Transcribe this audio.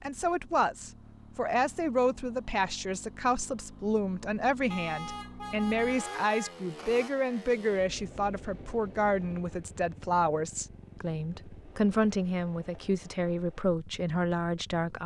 And so it was, for as they rode through the pastures, the cowslips bloomed on every hand, and Mary's eyes grew bigger and bigger as she thought of her poor garden with its dead flowers. Exclaimed, confronting him with accusatory reproach in her large dark